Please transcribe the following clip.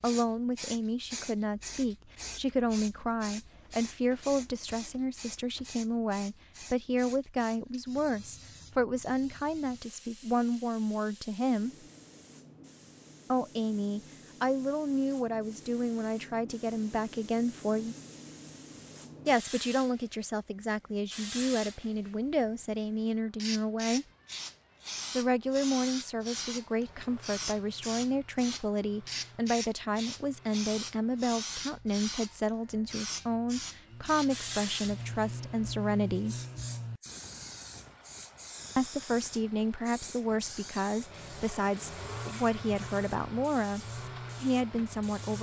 Alone with Amy she could not speak, she could only cry, and fearful of distressing her sister she came away. But here with Guy it was worse, for it was unkind not to speak one warm word to him. "Oh, Amy, I little knew what I was doing when I tried to get him back again for you." "Yes, but you don't look at yourself exactly as you do at a painted window," said Amy in her demure way. The regular morning service was a great comfort by restoring their tranquillity, and by the time it was ended Emma Bell's countenance had settled into its own calm expression of trust and serenity. As the first evening, perhaps the worst because, besides what he had heard about Laura, he had been somewhat